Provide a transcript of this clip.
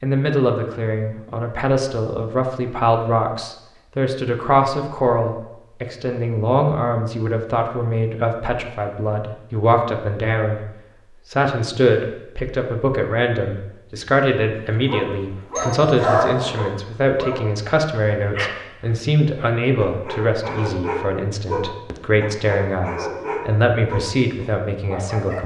In the middle of the clearing, on a pedestal of roughly piled rocks, there stood a cross of coral, extending long arms you would have thought were made of petrified blood. You walked up and down, sat and stood, picked up a book at random, discarded it immediately, consulted his instruments without taking his customary notes, and seemed unable to rest easy for an instant, with great staring eyes, and let me proceed without making a single comment.